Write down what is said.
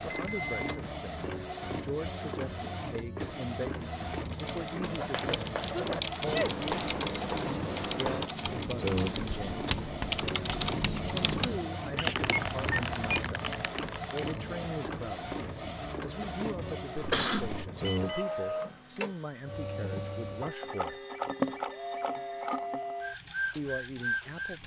For other breakfast things, George suggested eggs and bacon, which were easy to fix. Whole wheat biscuits, bread, butter, and jam. For school, I had the compartment to myself, though the train was crowded. As we drew up at the different stations, the people, seeing my empty carriage, would rush for it. We are eating apple